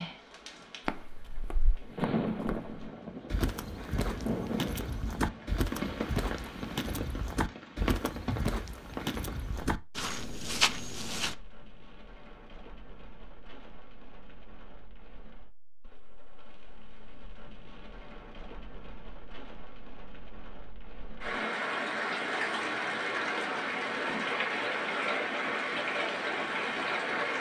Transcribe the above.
(no speech)